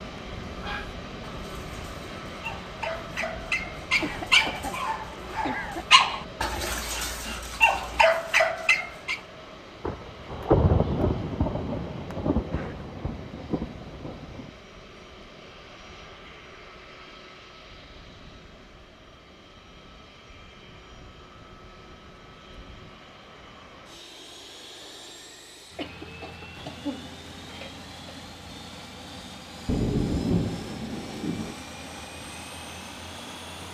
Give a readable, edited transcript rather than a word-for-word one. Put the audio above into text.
(no speech)